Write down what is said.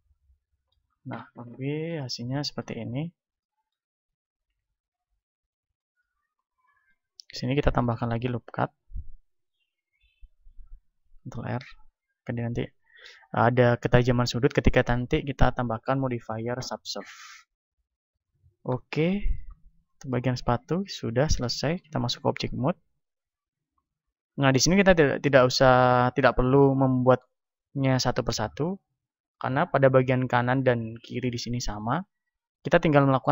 Nah, lebih hasilnya seperti ini. Di sini kita tambahkan lagi loop cut. Ctrl R. Jadi nanti ada ketajaman sudut ketika nanti kita tambahkan modifier subsurf. Oke, untuk bagian sepatu sudah selesai. Kita masuk ke object mode. Nah, di sini kita tidak perlu membuatnya satu persatu. Karena pada bagian kanan dan kiri di sini sama, kita tinggal melakukan